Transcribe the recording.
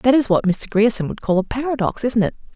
That is what Mr. Grierson would call a paradox, isn't it?